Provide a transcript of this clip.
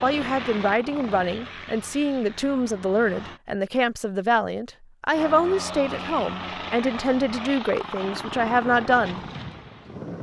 While you have been riding and running, and seeing the tombs of the learned, and the camps of the valiant, I have only stayed at home, and intended to do great things which I have not done.